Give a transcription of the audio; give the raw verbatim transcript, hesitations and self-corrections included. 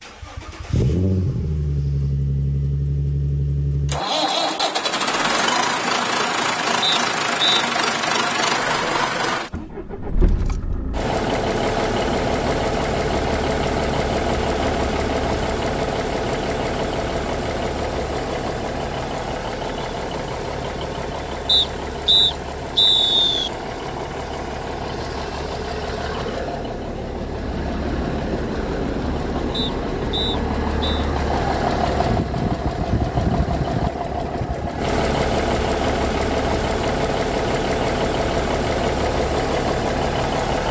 (no speech)